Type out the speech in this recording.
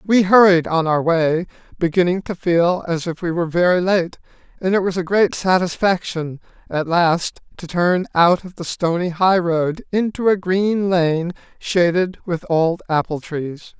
We hurried on our way, beginning to feel as if we were very late, and it was a great satisfaction, at last, to turn out of the stony high road into a green lane shaded with old apple trees.